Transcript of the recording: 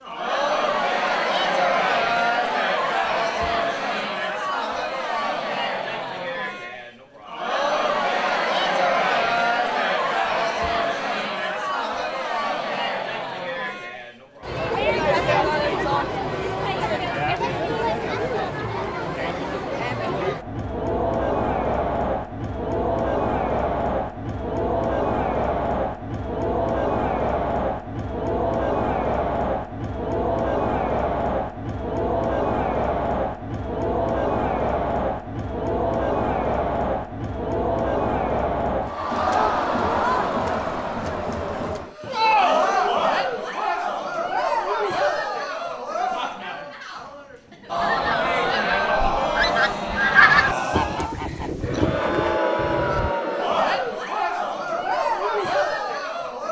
(no speech)